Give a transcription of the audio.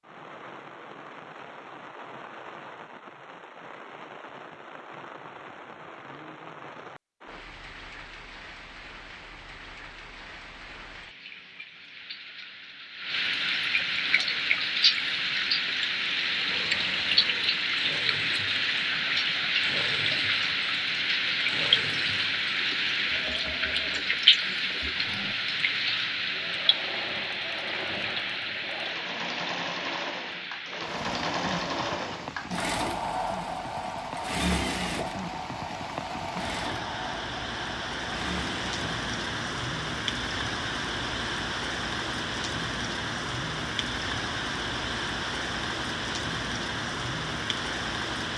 (no speech)